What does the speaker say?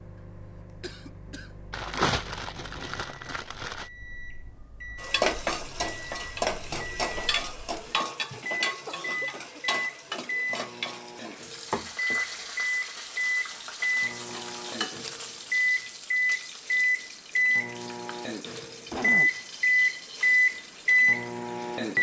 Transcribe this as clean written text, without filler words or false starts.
(no speech)